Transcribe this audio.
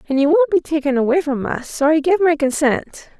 and you won't be taken away from us, so I give my consent.